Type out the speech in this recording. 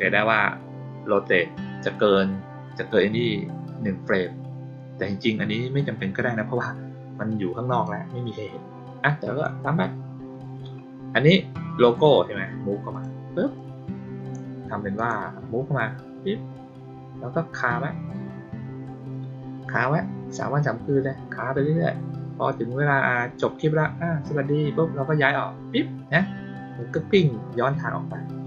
เห็นได้ว่าโรเตทจะเกินไอ้นี่1เฟรมแต่จริงๆอันนี้ไม่จำเป็นก็ได้นะเพราะว่ามันอยู่ข้างนอกแล้วไม่มีใครเห็นแต่ก็ทำไปอันนี้โลโก้ใช่ไหมมูฟเข้ามาปึ๊บทำเป็นว่ามูฟเข้ามาปิ๊บแล้วก็คาไว้3 วัน 3 คืนเลยคาไปเรื่อยๆพอถึงเวลาจบคลิปแล้วสวัสดีปุ๊บเราก็ย้ายออกปิ๊บนะมันก็ปิ้งย้อนทางออกไป